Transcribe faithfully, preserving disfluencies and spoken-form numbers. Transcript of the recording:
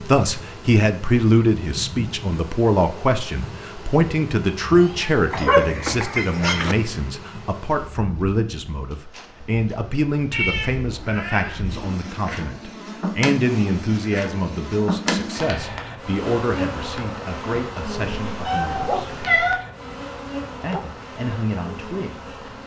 Thus, he had preluded his speech on the poor law question, pointing to the true charity that existed among Masons apart from religious motive, and appealing to the famous benefactions on the continent. And in the enthusiasm of the bill's success, the order had received a great accession of members. And hung it on a twig.